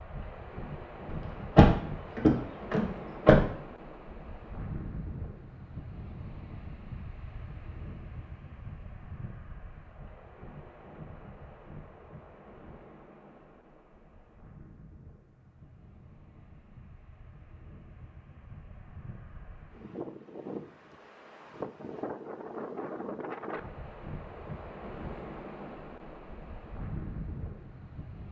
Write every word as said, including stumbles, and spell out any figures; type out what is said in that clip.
(no speech)